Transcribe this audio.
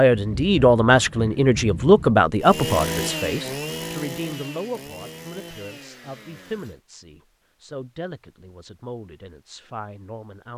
indeed all the masculine energy of look about the upper part of his face to redeem the lower part from an appearance of effeminacy, so delicately was it molded in its fine Norman outline.